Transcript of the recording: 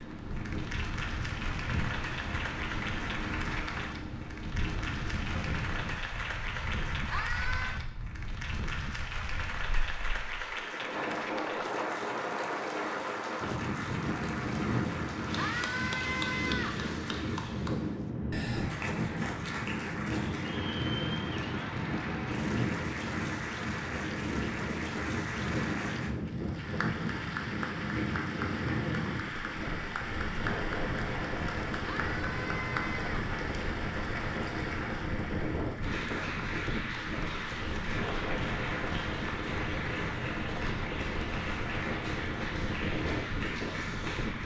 (no speech)